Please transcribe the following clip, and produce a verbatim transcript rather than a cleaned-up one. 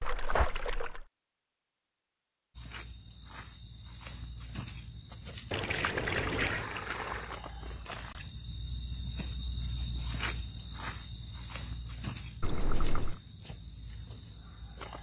(no speech)